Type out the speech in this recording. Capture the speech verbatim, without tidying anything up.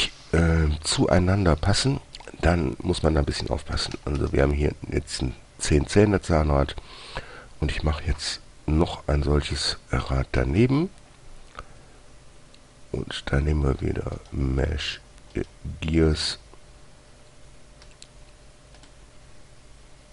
nicht äh, zueinander passen, dann muss man da ein bisschen aufpassen. Also wir haben hier jetzt ein zehn Zähne Zahnrad und ich mache jetzt noch ein solches Rad daneben. Und dann nehmen wir wieder Mesh Gears